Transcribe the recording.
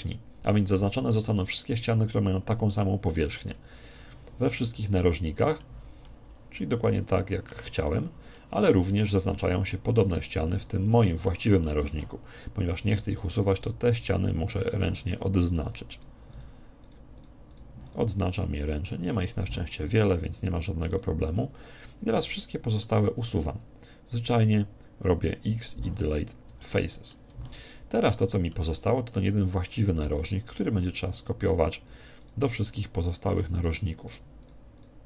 a więc zaznaczone zostaną wszystkie ściany, które mają taką samą powierzchnię. We wszystkich narożnikach, czyli dokładnie tak jak chciałem, ale również zaznaczają się podobne ściany w tym moim właściwym narożniku. Ponieważ nie chcę ich usuwać, to te ściany muszę ręcznie odznaczyć. Odznaczam je ręcznie. Nie ma ich na szczęście wiele, więc nie ma żadnego problemu. I teraz wszystkie pozostałe usuwam. Zwyczajnie robię X i Delete Faces. Teraz to, co mi pozostało, to ten jeden właściwy narożnik, który będzie trzeba skopiować do wszystkich pozostałych narożników.